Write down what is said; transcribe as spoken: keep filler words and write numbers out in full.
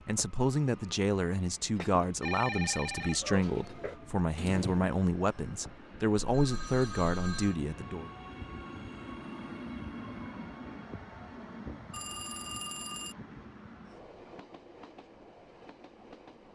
and supposing that the jailer and his two guards allowed themselves to be strangled, for my hands were my only weapons, there was always a third guard on duty at the door.